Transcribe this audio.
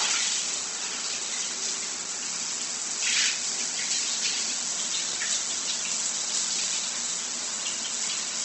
(no speech)